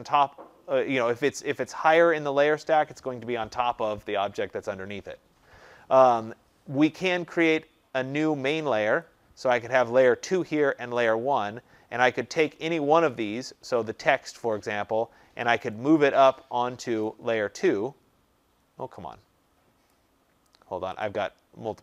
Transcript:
top. If it's higher in the layer stack, it's going to be on top of the object that's underneath it. We can create a new main layer, so I could have layer 2 here and layer 1, and I could take any one of these, so the text, for example, and I could move it up onto layer 2. Oh, come on. Hold on, I've got multiple